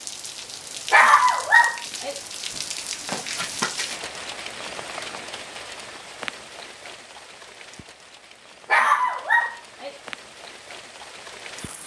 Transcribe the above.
(no speech)